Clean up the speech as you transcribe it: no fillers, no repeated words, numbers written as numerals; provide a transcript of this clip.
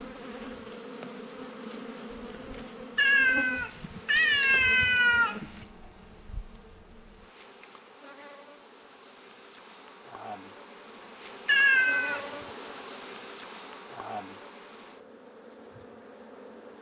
um,